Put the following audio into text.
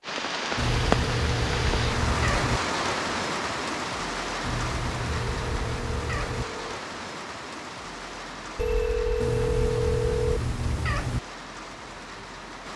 (no speech)